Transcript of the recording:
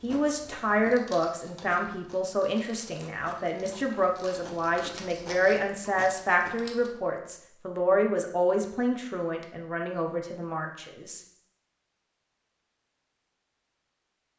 He was tired of books and found people so interesting now that Mr. Brooke was obliged to make very unsatisfactory reports, for Laurie was always playing truant and running over to the marches.